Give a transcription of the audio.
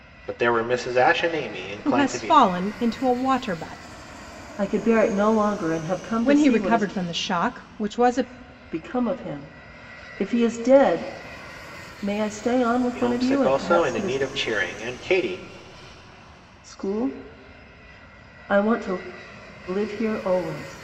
But there were Mrs. Ash and Amy who has fallen into a water butt. I could bear it no longer and have come to see when he recovered from the shock, which was become of him. If he is dead, may I stay on with one of you? Also in need of cheering. And Katie. School? I want to live here always.